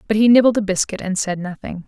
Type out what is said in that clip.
but he nibbled a biscuit and said nothing.